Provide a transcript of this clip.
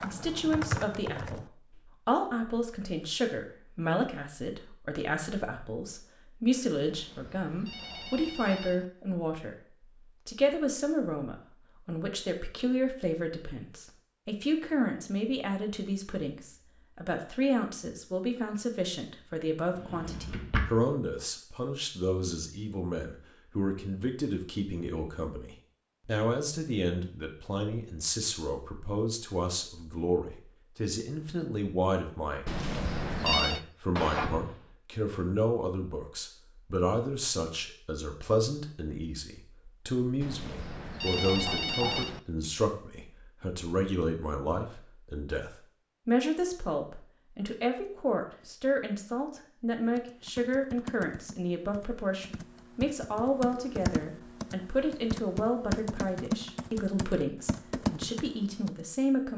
Constituents of the apple. All apples contain sugar, malic acid, or the acid of apples, mucilage, or gum, woody fiber, and water, together with some aroma, on which their peculiar flavor depends. A few currants may be added to these puddings. About 3 ounces will be found sufficient for the above quantity. Herodotus punished those as evil men who were convicted of keeping ill company. Now as to the end that Pliny and Cicero propose to us of glory, 'tis infinitely wide of my. I, for my part, care for no other books, but either such as are pleasant and easy, to amuse me, or those that comfort and instruct me how to regulate my life and death. Measure this pulp, and to every quart stir in salt, nutmeg, sugar, and currants in the above proportion. Mix all well together, and put it into a well-buttered pie dish. Little puddings, and should be eaten with the same accompaniment.